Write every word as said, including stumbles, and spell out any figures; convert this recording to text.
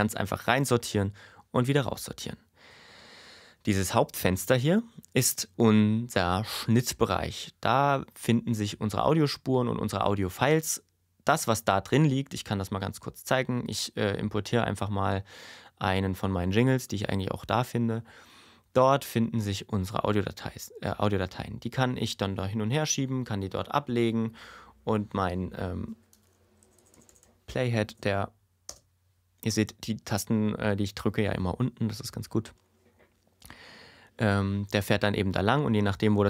Ganz einfach reinsortieren und wieder raussortieren. Dieses Hauptfenster hier ist unser Schnittbereich. Da finden sich unsere Audiospuren und unsere Audiofiles. Das, was da drin liegt, ich kann das mal ganz kurz zeigen. Ich äh, importiere einfach mal einen von meinen Jingles, die ich eigentlich auch da finde. Dort finden sich unsere Audiodateien. Äh, Audiodateien. Die kann ich dann da hin und her schieben, kann die dort ablegen und mein ähm, Playhead, der, ihr seht die Tasten, äh, die ich drücke, ja immer unten, das ist ganz gut. Ähm, der fährt dann eben da lang und je nachdem, wo das